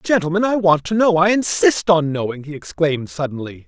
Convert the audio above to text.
Gentlemen, I want to know. I insist on knowing, he exclaimed suddenly.